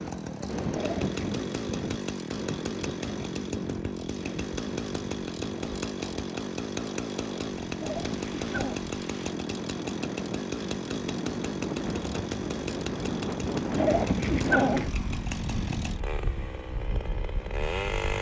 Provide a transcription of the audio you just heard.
(no speech)